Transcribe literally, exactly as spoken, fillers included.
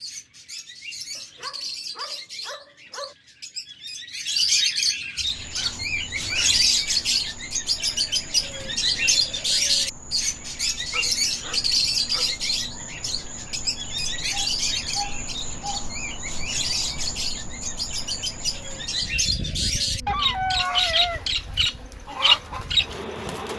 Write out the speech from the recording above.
(no speech)